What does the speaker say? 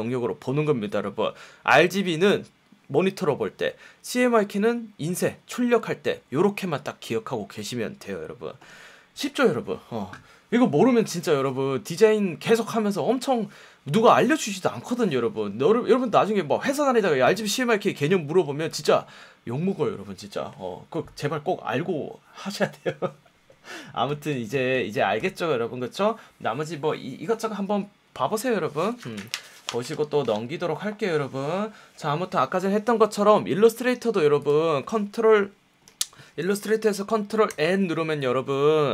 영역으로 보는 겁니다, 여러분. RGB는 모니터로 볼 때, CMYK는 인쇄, 출력할 때 요렇게만 딱 기억하고 계시면 돼요, 여러분. 쉽죠, 여러분? 이거 모르면 진짜 여러분 디자인 계속 하면서 엄청 누가 알려주지도 않거든요, 여러분. 여러분 나중에 뭐 회사 다니다가 RGB CMYK 개념 물어보면 진짜 욕먹어요, 여러분. 진짜 제발 꼭 알고 하셔야 돼요. 아무튼 이제 알겠죠, 여러분. 그쵸? 나머지 뭐 이것저것 한번 봐보세요, 여러분. 보시고 또 넘기도록 할게요, 여러분. 자, 아무튼 아까 전에 했던 것처럼 일러스트레이터도 여러분 일러스트레이터에서 컨트롤 N 누르면 여러분